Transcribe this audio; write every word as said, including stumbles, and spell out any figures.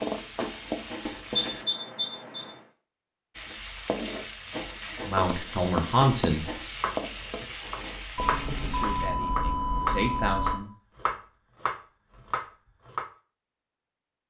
Mount Helmer Hansen. That evening was eight thousand